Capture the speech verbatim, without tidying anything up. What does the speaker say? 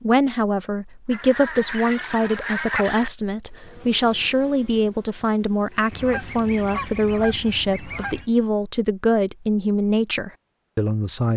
When, however, we give up this one-sided ethical estimate, we shall surely be able to find a more accurate formula for the relationship of the evil to the good in human nature. Along the side